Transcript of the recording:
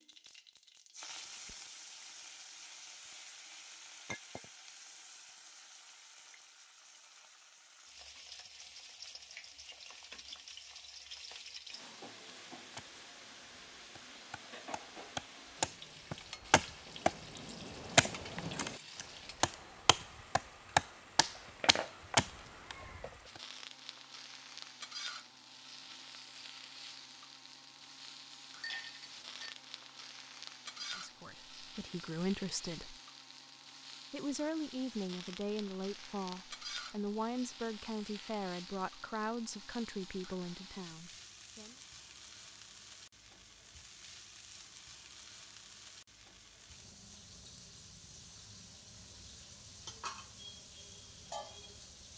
But he grew interested. It was early evening of a day in the late fall, and the Winesburg County Fair had brought crowds of country people into town.